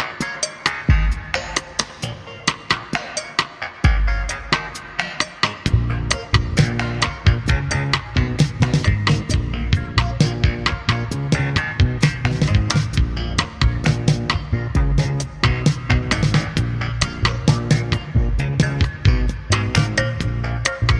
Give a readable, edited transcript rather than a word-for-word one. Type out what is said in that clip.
(no speech)